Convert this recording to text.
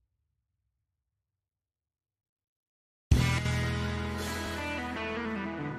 (no speech)